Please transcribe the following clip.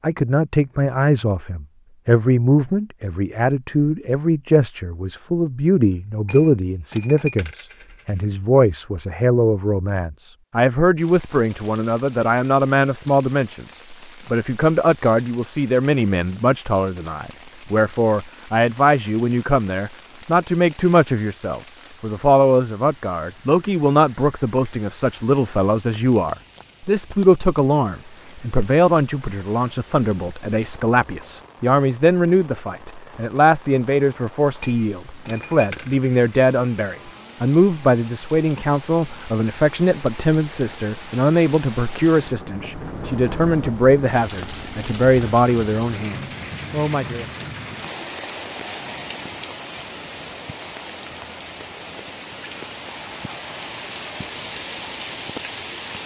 I could not take my eyes off him. Every movement, every attitude, every gesture was full of beauty, nobility, and significance, and his voice was a halo of romance. I have heard you whispering to one another that I am not a man of small dimensions, but if you come to Utgard you will see there many men much taller than I. Wherefore, I advise you, when you come there, not to make too much of yourselves. For the followers of Utgard, Loki will not brook the boasting of such little fellows as you are. This Pluto took alarm, and prevailed on Jupiter to launch a thunderbolt at Aesculapius. The armies then renewed the fight, and at last the invaders were forced to yield, and fled, leaving their dead unburied. Unmoved by the dissuading counsel of an affectionate but timid sister, and unable to procure assistance, she determined to brave the hazard, and to bury the body with her own hands. Oh, my dear.